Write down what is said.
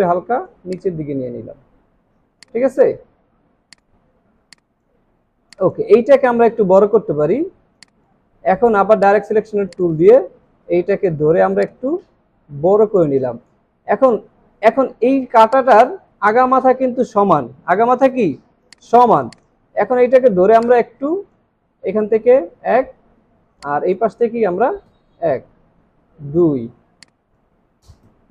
হালকা নিচের দিকে নিয়ে নিলাম, ঠিক আছে। ওকে, এইটাকে আমরা একটু বড় করতে পারি। এখন আবার ডাইরেক্ট সিলেকশনের টুল দিয়ে এইটাকে ধরে আমরা একটু বড় করে নিলাম। এখন এই কাঁটাটার আগা মাথা কিন্তু সমান, আগা মাথা কি সমান। এখন এইটাকে ধরে আমরা একটু এখান থেকে 1 আর এই পাশ থেকে আমরা 1 2